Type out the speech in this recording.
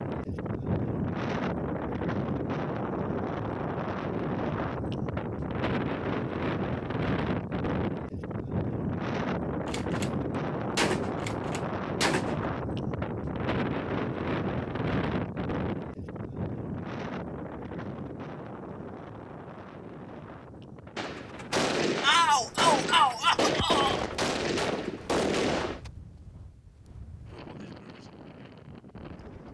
(no speech)